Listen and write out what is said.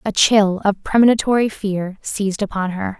A chill of premonitory fear seized upon her.